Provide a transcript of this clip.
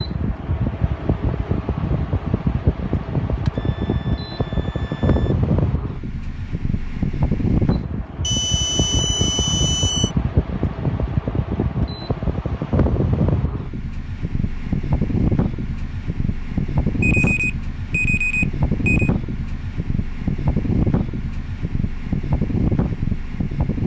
(no speech)